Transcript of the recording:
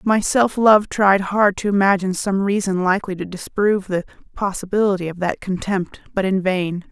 My self-love tried hard to imagine some reason likely to disprove the possibility of that contempt, but in vain.